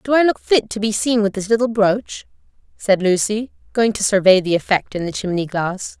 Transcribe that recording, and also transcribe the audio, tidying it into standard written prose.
"Do I look fit to be seen with this little brooch?" said Lucy, going to survey the effect in the chimney-glass.